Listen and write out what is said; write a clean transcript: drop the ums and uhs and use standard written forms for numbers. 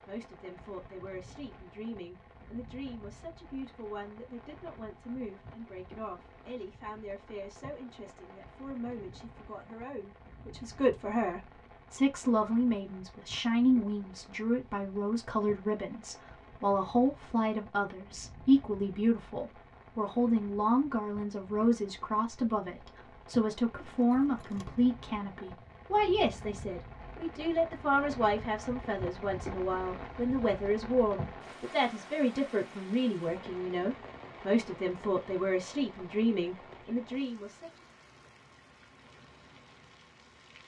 Most of them thought they were asleep and dreaming, and the dream was such a beautiful one that they did not want to move and break it off. Ellie found their affairs so interesting that for a moment she forgot her own, which was good for her. 6 lovely maidens with shining wings drew it by rose-colored ribbons, while a whole flight of others, equally beautiful, were holding long garlands of roses crossed above it, so as to form a complete canopy. "Why, yes," they said, "we do let the farmer's wife have some feathers once in a while, when the weather is warm, but that is very different from really working, you know." Most of them thought they were asleep and dreaming, and the dream was such